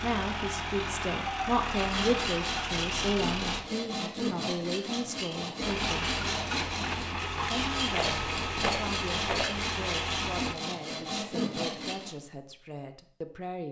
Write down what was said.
Now he stood still, not caring which way to turn so long that he could not be away from the school in a twinkling. Somehow, though, he found the inhabitants' graves trodden away, as if some great prejudice had spread. The prairie